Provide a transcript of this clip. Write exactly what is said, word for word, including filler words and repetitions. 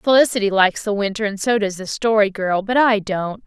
Felicity likes the winter and so does the story girl, but I don't.